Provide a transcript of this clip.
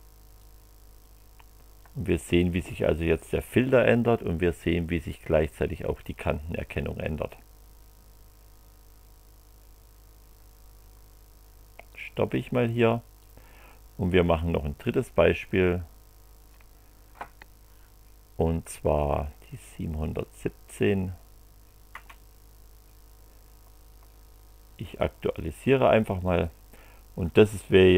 Und wir sehen, wie sich also jetzt der Filter ändert und wir sehen, wie sich gleichzeitig auch die Kantenerkennung ändert. Stoppe ich mal hier und wir machen noch ein drittes Beispiel. Und zwar die 717. Ich aktualisiere einfach mal und das wäre